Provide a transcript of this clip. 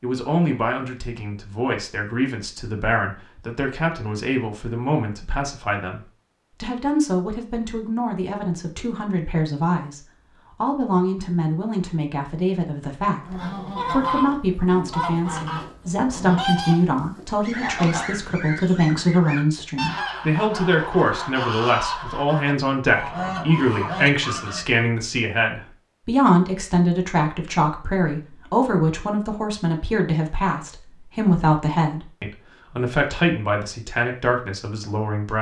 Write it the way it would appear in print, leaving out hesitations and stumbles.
It was only by undertaking to voice their grievance to the Baron that their captain was able for the moment to pacify them. To have done so would have been to ignore the evidence of 200 pairs of eyes, all belonging to men willing to make affidavit of the fact, for it could not be pronounced a fancy. Zeb Stump continued on till he had traced this cripple to the banks of a running stream. They held to their course, nevertheless, with all hands on deck, eagerly, anxiously scanning the sea ahead. Beyond extended a tract of chalk prairie, over which one of the horsemen appeared to have passed, him without the head, an effect heightened by the satanic darkness of his lowering brow.